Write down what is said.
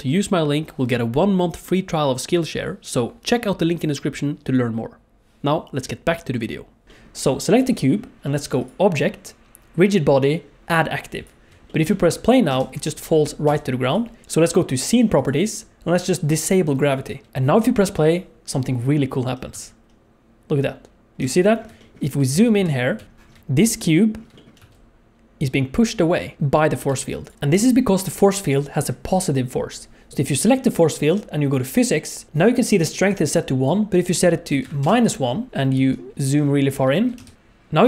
To use my link, we'll get a 1-month free trial of Skillshare, so check out the link in the description to learn more. Now let's get back to the video. So select the cube and let's go Object, Rigid Body, Add Active. But if you press play now, it just falls right to the ground. So let's go to Scene Properties and let's just disable gravity. And now if you press play, something really cool happens. Look at that. Do you see that? If we zoom in here, this cube is being pushed away by the force field. And this is because the force field has a positive force. So if you select the force field and you go to physics, now you can see the strength is set to 1, but if you set it to -1 and you zoom really far in, now